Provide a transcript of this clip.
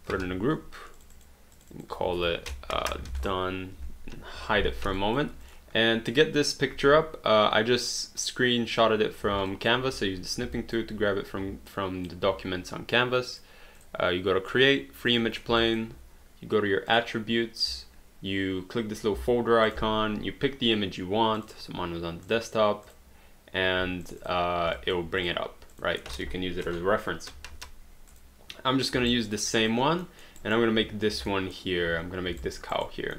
put it in a group, and call it done, and hide it for a moment. And to get this picture up, I just screenshotted it from Canvas. I used the snipping tool to grab it from the documents on Canvas. You go to create, free image plane, you go to your attributes, you click this little folder icon, you pick the image you want. So mine was on the desktop, and it will bring it up, right? So you can use it as a reference. I'm just gonna use the same one, and I'm gonna make this one here. I'm gonna make this cow here.